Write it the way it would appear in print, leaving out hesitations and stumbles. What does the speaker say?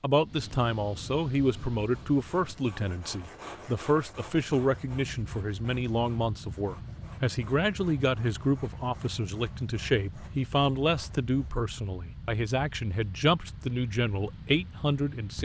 About this time also, he was promoted to a first lieutenancy, the first official recognition for his many long months of work. As he gradually got his group of officers licked into shape, he found less to do personally. His action had jumped the new general 860